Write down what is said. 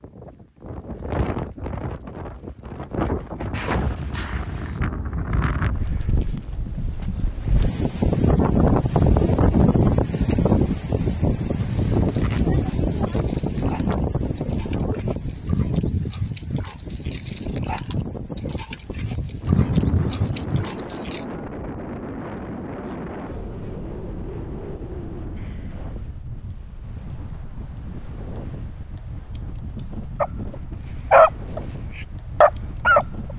(no speech)